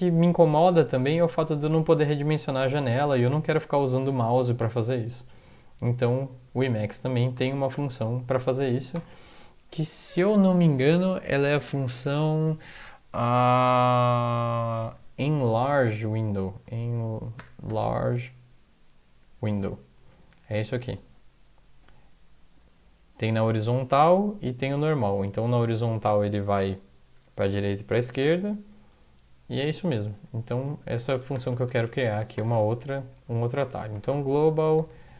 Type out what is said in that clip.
que me incomoda também é o fato de eu não poder redimensionar a janela e eu não quero ficar usando o mouse para fazer isso. Então o Emacs também tem uma função para fazer isso, que se eu não me engano ela é a função Enlarge Window. Enlarge Window. É isso aqui. Tem na horizontal e tem o normal. Então na horizontal ele vai para a direita e para a esquerda. E é isso mesmo. Então essa é a função que eu quero criar aqui, um outro atalho. Então global